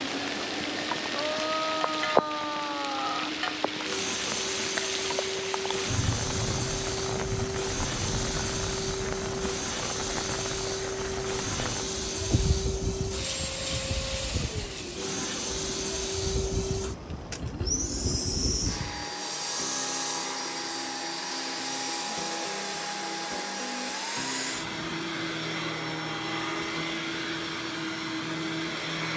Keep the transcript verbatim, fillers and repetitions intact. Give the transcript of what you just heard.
(no speech)